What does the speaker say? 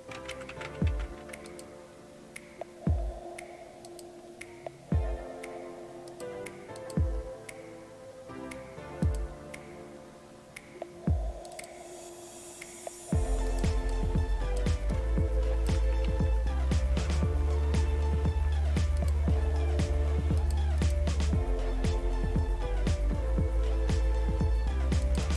(no speech)